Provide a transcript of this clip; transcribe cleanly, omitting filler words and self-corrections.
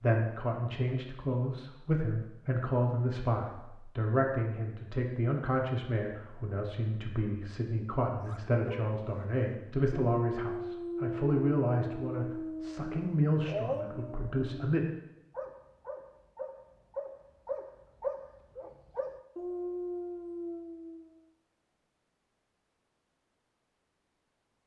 Then Cotton changed clothes with him and called in the spy, directing him to take the unconscious man, who now seemed to be Sidney Cotton instead of Charles Darnay, to Mr. Lowry's house. I fully realized what a sucking maelstrom it would produce amid